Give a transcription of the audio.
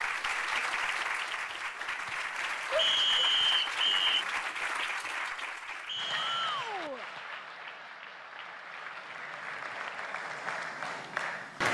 (no speech)